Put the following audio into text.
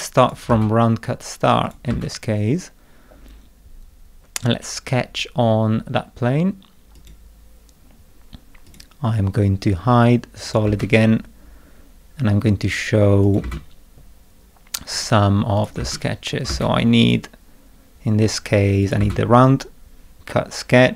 start from round cut start in this case. And let's sketch on that plane. I'm going to hide solid again, and I'm going to show some of the sketches. So I need, in this case, I need the round cut sketch.